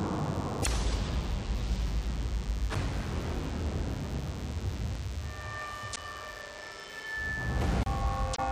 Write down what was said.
(no speech)